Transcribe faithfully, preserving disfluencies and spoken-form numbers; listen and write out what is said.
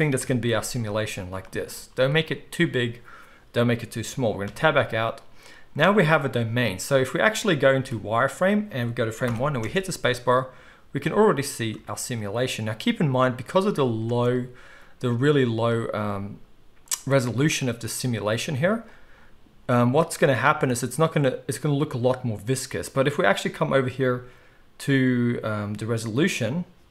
think that's going to be our simulation like this. Don't make it too big, don't make it too small. We're going to tab back out. Now we have a domain. So if we actually go into wireframe and we go to frame one and we hit the spacebar, we can already see our simulation. Now keep in mind, because of the low, the really low um, resolution of the simulation here, um, what's going to happen is it's not going to, it's going to look a lot more viscous. But if we actually come over here to um, the resolution